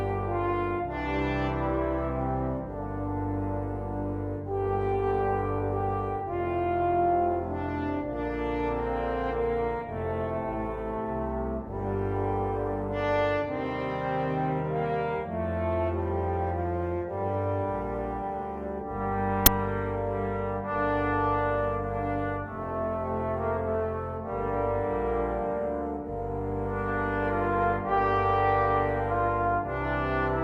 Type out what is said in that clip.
(no speech)